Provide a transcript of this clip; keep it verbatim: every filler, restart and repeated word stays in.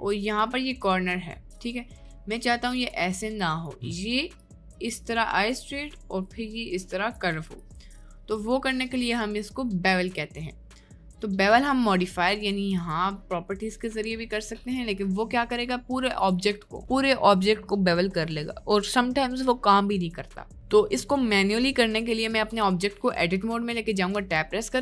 और यहाँ पर ये कॉर्नर है, ठीक है। मैं चाहता हूँ ये ऐसे ना हो, ये इस तरह आए स्ट्रेट और फिर ये इस तरह कर्व हो। तो वो करने के लिए हम इसको बेवल कहते हैं। तो बेवल हम मॉडिफायर यानी यहाँ प्रॉपर्टीज़ के ज़रिए भी कर सकते हैं, लेकिन वो क्या करेगा, पूरे ऑब्जेक्ट को पूरे ऑब्जेक्ट को बेवल कर लेगा और समटाइम्स वो काम भी नहीं करता। तो इसको मैन्युअली करने के लिए मैं अपने ऑब्जेक्ट को एडिट मोड में लेके जाऊँगा, टैब प्रेस कर